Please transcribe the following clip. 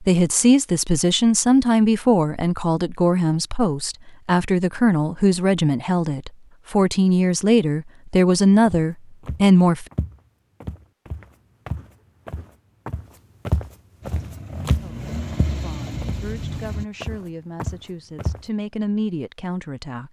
They had seized this position some time before and called it Gorham's Post, after the colonel whose regiment held it. 14 years later, there was another and more urged Governor Shirley of Massachusetts to make an immediate counterattack.